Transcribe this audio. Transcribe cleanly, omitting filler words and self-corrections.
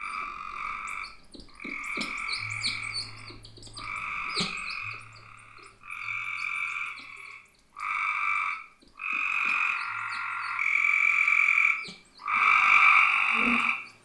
(no speech)